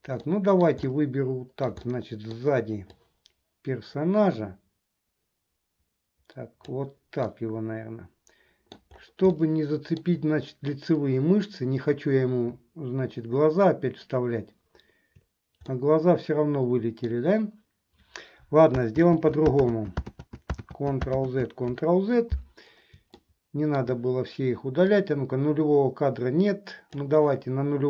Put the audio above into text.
Так, ну давайте выберу так, значит, сзади персонажа. Так, вот так его, наверное. Чтобы не зацепить, значит, лицевые мышцы, не хочу я ему, значит, глаза опять вставлять. А глаза все равно вылетели, да? Ладно, сделаем по-другому. Ctrl-Z, Ctrl-Z. Не надо было все их удалять. А ну-ка, нулевого кадра нет. Ну давайте на нулевом.